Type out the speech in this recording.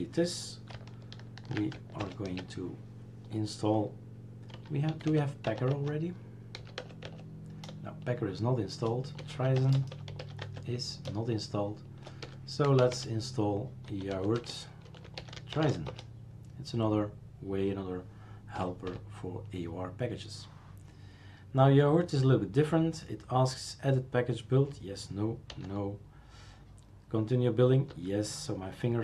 this. We are going to install. Do we have Packer already? No, Packer is not installed. Trizen is not installed. So let's install Yaourt Trizen. It's another helper for AUR packages. Now Yaourt is a little bit different. It asks edit package build. Yes, no, no. Continue building. Yes, so my finger